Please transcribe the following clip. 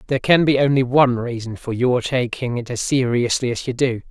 There can be only one reason for your taking it as seriously as you do.